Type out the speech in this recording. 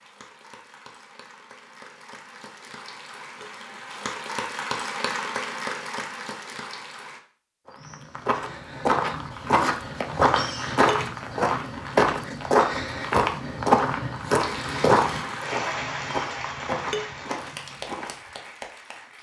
(no speech)